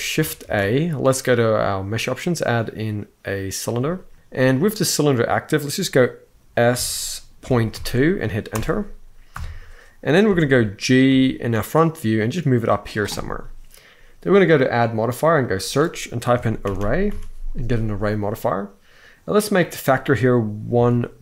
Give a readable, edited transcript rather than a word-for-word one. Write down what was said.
Shift A, let's go to our mesh options, add in a cylinder. And with the cylinder active, let's just go S.2 and hit enter. And then we're going to go G in our front view and just move it up here somewhere. Then we're going to go to add modifier and go search and type in array and get an array modifier. Now let's make the factor here 1